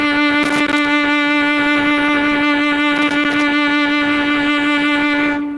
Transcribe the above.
(no speech)